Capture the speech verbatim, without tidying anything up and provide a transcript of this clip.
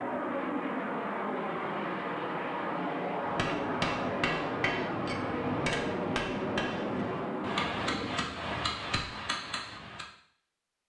(no speech)